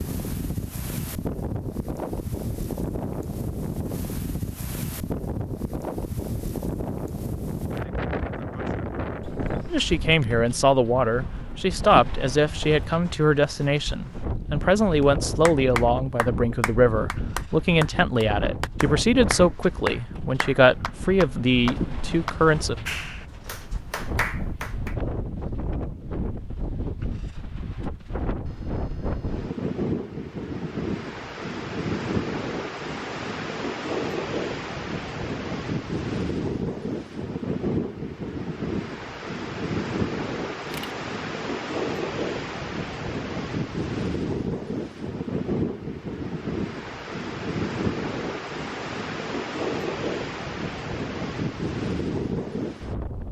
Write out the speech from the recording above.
As she came here and saw the water, she stopped as if she had come to her destination, and presently went slowly along by the brink of the river, looking intently at it. She proceeded so quickly, when she got free of the two currents of...